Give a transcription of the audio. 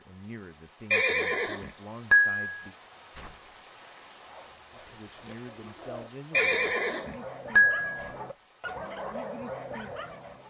and mirrored the things through its long sides, which mirrored themselves in the window.